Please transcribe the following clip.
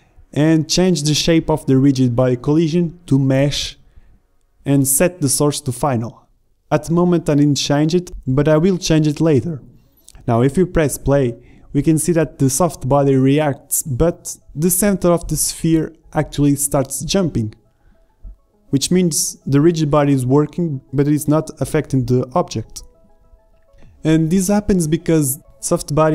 and change the shape of the rigid body collision to mesh and set the source to final. At the moment I didn't change it, but I will change it later. Now if you press play, we can see that the soft body reacts, but the center of the sphere actually starts jumping, which means the rigid body is working, but it's not affecting the object. And this happens because soft body